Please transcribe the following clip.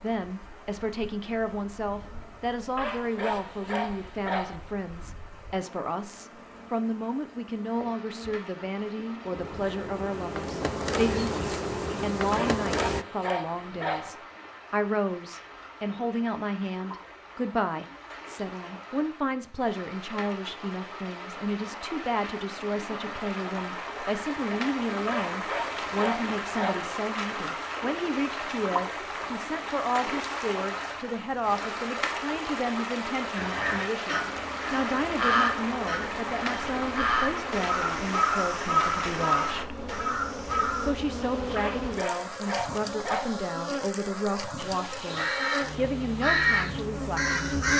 Then, as for taking care of oneself, that is all very well for women with families and friends. As for us, from the moment we can no longer serve the vanity or the pleasure of our lovers, they leave us, and long nights follow long days. I rose, and holding out my hand, "Goodbye," said I. One finds pleasure in childish enough things, and it is too bad to destroy such a pleasure when, by simply leaving it alone, one can make somebody so happy. When he reached Kiev, he sent for all his stewards to the head office and explained to them his intentions and wishes. Now Dinah did not know that Marcella had placed Raggedy in the coal camper to be washed. So she soaped Raggedy well and scrubbed her up and down over the rough washboard, giving him no time for reflection.